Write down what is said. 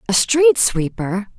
A street sweeper?